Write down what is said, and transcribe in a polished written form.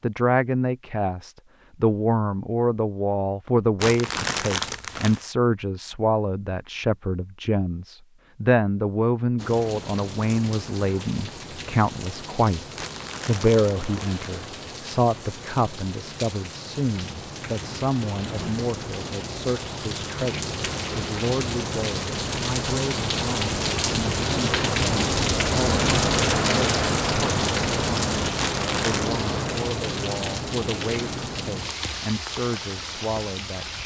the dragon they cast, the worm o'er the wall for the wave to take, and surges swallowed that shepherd of gems. Then the woven gold on a wain was laden, countless quite. The barrow he entered, sought the cup, and discovered soon that someone of mortals had searched his treasure, his lordly gold, high graven on it, magnificent gems, all of them the wine o'er the wall for the wave to take, and surges swallowed that